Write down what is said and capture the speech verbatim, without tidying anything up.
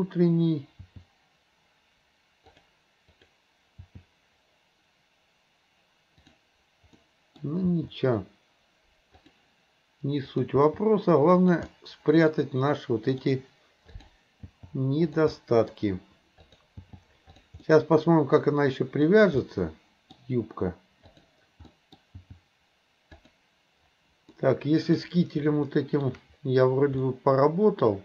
внутренний ну ничего, не суть вопроса, главное спрятать наши вот эти недостатки. Сейчас посмотрим, как она еще привяжется, юбка. Так, если с кителем вот этим я вроде бы поработал.